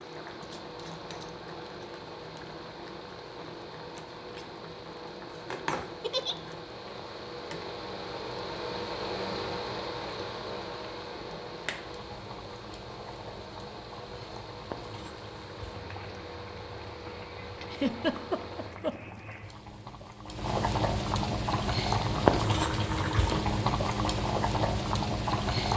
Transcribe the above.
(no speech)